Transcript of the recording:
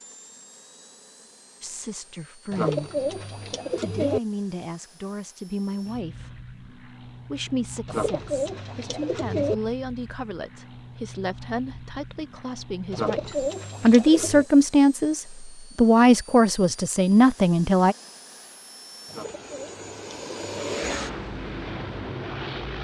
Sister friend, today I mean to ask Doris to be my wife. Wish me success. His two hands lay on the coverlet, his left hand tightly clasping his right. Under these circumstances, the wise course was to say nothing until I...